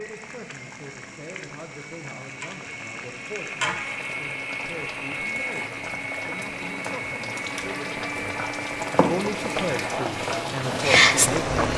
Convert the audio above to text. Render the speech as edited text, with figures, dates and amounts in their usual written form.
Only to play, and of course,